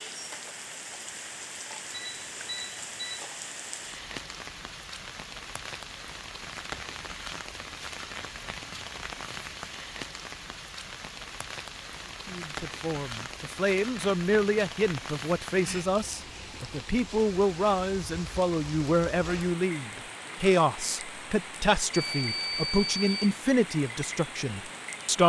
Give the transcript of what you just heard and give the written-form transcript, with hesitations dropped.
The flames are merely a hint of what faces us, but the people will rise and follow you wherever you lead. Chaos, catastrophe, approaching an infinity of destruction.